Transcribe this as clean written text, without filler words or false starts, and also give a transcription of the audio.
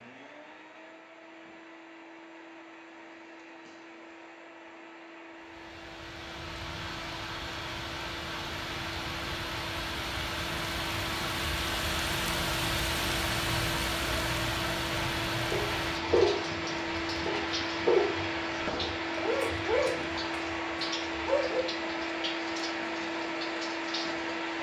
(no speech)